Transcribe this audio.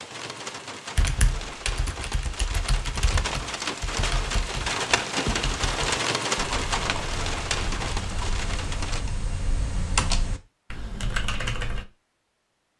(no speech)